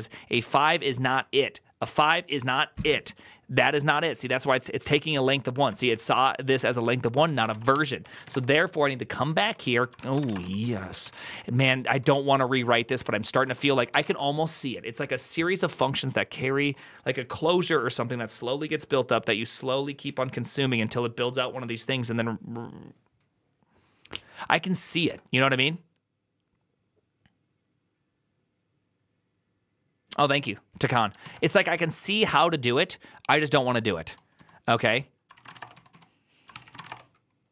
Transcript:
A 5 is not it. A 5 is not it. That is not it. See, that's why it's taking a length of 1. See, it saw this as a length of 1, not a version. So therefore, I need to come back here. Oh, yes. Man, I don't want to rewrite this, but I'm starting to feel like I can almost see it. It's like a series of functions that carry like a closure or something that slowly gets built up, that you slowly keep on consuming until it builds out one of these things, and then I can see it. You know what I mean? Oh, thank you, Takan. It's like I can see how to do it. I just don't want to do it. Okay?